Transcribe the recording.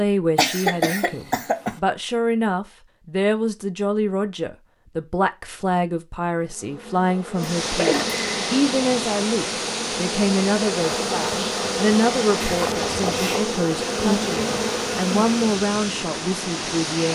where she had entered. But sure enough, there was the Jolly Roger, the black flag of piracy flying from her peak. Even as I looked, there came another red flash, and another report that sent the echoes crunching, and one more round shot whistled through the air.